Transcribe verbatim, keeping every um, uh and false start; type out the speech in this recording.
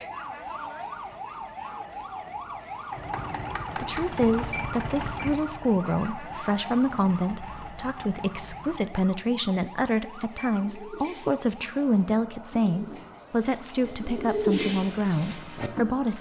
The truth is that this little schoolgirl, fresh from the convent, talked with exquisite penetration and uttered, at times, all sorts of true and delicate sayings. Cosette stooped to pick up something on the ground. Her bodice